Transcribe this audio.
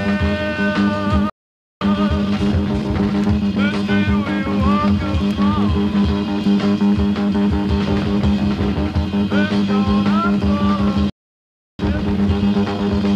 (no speech)